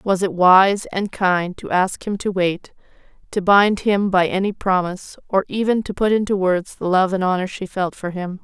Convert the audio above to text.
Was it wise and kind to ask him to wait, to bind him by any promise, or even to put into words the love and honor she felt for him?